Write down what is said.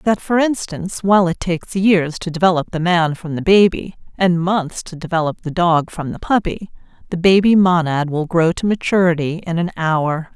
That, for instance, while it takes years to develop the man from the baby and months to develop the dog from the puppy, the baby monad will grow to maturity in an hour